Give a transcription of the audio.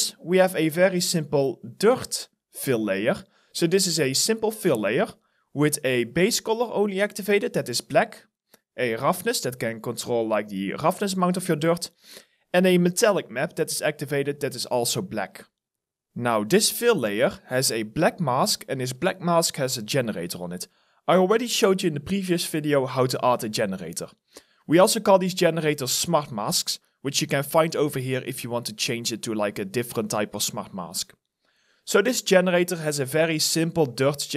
we have a very simple dirt fill layer. So this is a simple fill layer with a base color only activated, that is black, a roughness that can control like the roughness amount of your dirt, and a metallic map that is activated, that is also black. Now this fill layer has a black mask, and this black mask has a generator on it. I already showed you in the previous video how to add a generator. We also call these generators smart masks, which you can find over here if you want to change it to like a different type of smart mask. So this generator has a very simple dirt